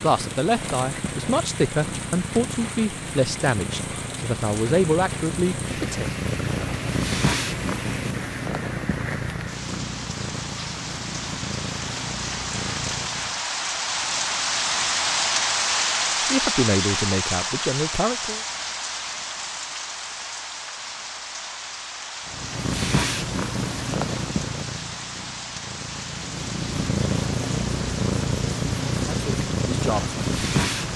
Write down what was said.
Glass of the left eye was much thicker and fortunately less damaged, so that I was able accurately to detect it. We have been able to make out the general character. That's it. Good job.